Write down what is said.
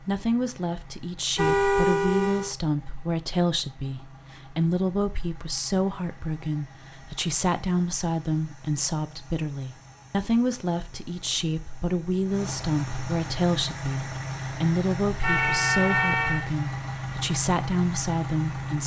Nothing was left to each sheep but a wee little stump where a tail should be, and Little Bo Peep was so heartbroken that she sat down beside them and sobbed bitterly. Nothing was left to each sheep but a wee little stump where a tail should be, and Little Bo Peep was so heartbroken that she sat down beside them and